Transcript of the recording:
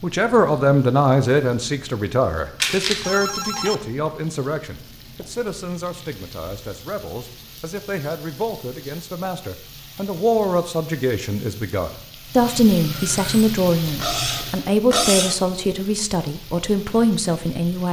Whichever of them denies it and seeks to retire is declared to be guilty of insurrection. Its citizens are stigmatized as rebels, as if they had revolted against a master, and a war of subjugation is begun. That afternoon he sat in the drawing room, unable to bear the solitude of his study or to employ himself in any way.